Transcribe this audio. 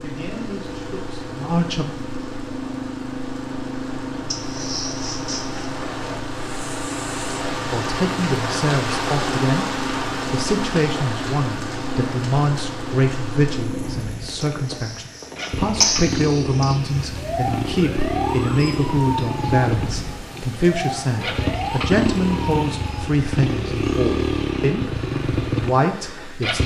अच्छा while taking themselves off again, the situation is one that demands great vigilance and circumspection. Pass quickly over the mountains and keep in the neighborhood of the valleys. Confucius said, a gentleman holds 3 things in all: in white, its